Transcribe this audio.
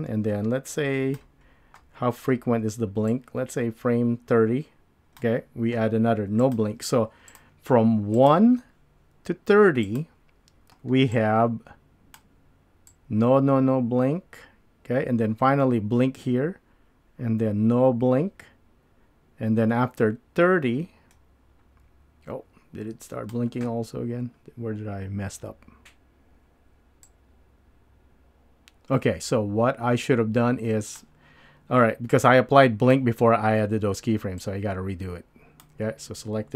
And then let's say how frequent is the blink. Let's say frame 30. Okay, we add another no blink. So from 1 to 30, we have no blink. Okay, and then finally blink here, and then no blink. And then after 30, oh, did it start blinking also again? Where did I messed up? Okay, so what I should have done is, all right, because I applied blink before I added those keyframes, so I got to redo it. Okay, so select